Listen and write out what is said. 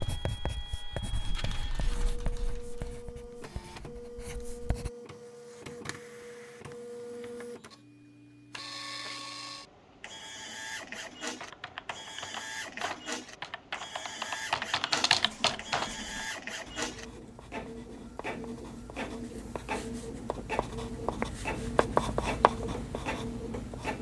(no speech)